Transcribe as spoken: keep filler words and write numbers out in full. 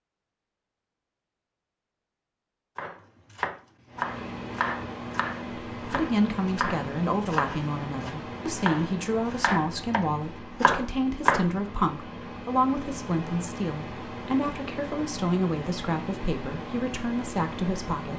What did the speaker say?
Feet again coming together and overlapping one another. Saying, he drew out a small skin wallet, which contained his tinder of punk, along with his flint and steel, and after carefully stowing away the scrap of paper, he returned the sack to his pocket.